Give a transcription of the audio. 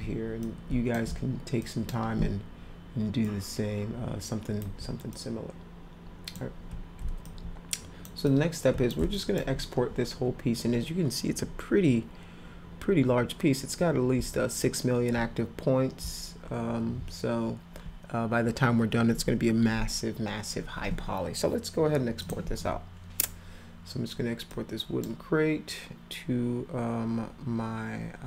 here, and you guys can take some time and do the same, something similar. All right. So the next step is we're just going to export this whole piece, and as you can see, it's a pretty large piece. It's got at least 6 million active points. So by the time we're done, it's going to be a massive high poly. So let's go ahead and export this out. So I'm just going to export this wooden crate to my